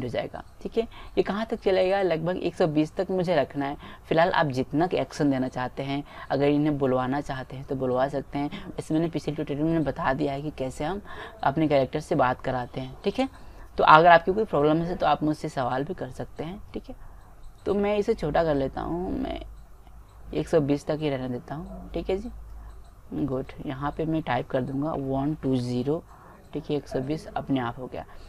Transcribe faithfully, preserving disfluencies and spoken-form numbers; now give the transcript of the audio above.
हो जाएगा। ठीक है, ये कहाँ तक चलेगा, लगभग एक सौ बीस तक मुझे रखना है। फिलहाल आप जितना एक्शन देना चाहते हैं, अगर इन्हें बुलवाना चाहते हैं तो बुलवा सकते हैं। इसमें मैंने पिछले ट्यूटोरियल में बता दिया है कि कैसे हम अपने कैरेक्टर से बात कराते हैं। ठीक है, तो अगर आपकी कोई प्रॉब्लम है तो आप मुझसे सवाल भी कर सकते हैं। ठीक है, तो मैं इसे छोटा कर लेता हूँ, मैं एक सौ बीस तक ही रहने देता हूँ। ठीक है जी, गुड। यहाँ पे मैं टाइप कर दूँगा वन टू ज़ीरो। ठीक है, एक सौ बीस अपने आप हो गया।